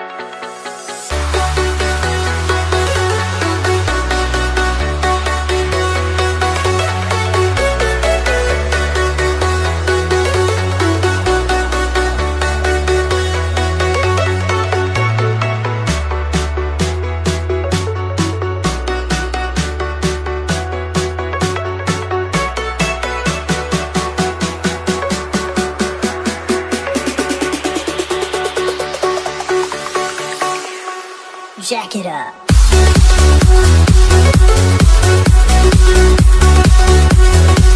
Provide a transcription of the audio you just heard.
Jack it up.